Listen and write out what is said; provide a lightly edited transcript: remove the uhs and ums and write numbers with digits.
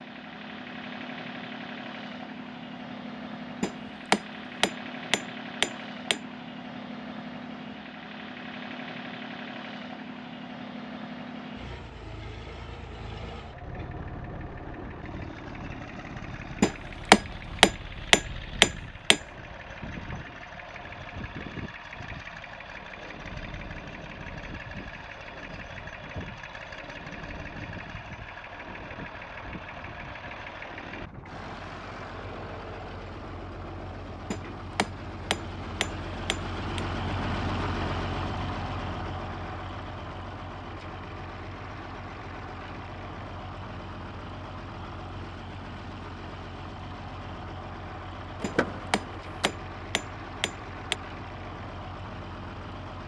(no speech)